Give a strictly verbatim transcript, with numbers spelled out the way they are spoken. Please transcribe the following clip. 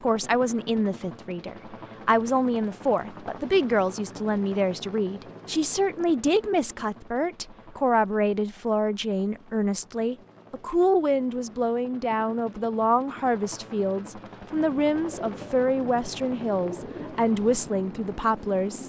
Of course, I wasn't in the fifth reader. I was only in the fourth, but the big girls used to lend me theirs to read. "She certainly did, Miss Cuthbert," corroborated Flora Jane earnestly. A cool wind was blowing down over the long harvest fields from the rims of furry western hills and whistling through the poplars.